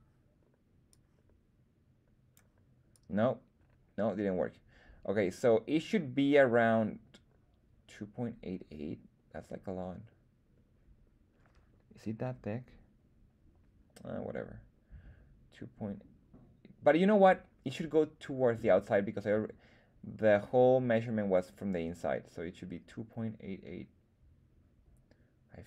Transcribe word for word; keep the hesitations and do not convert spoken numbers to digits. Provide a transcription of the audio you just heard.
No, no, it didn't work. Okay, so it should be around two point eight eight. That's like a lot. Is it that thick? Uh, whatever. two point eight. But you know what? It should go towards the outside because I, the whole measurement was from the inside. So it should be two point eight eight. I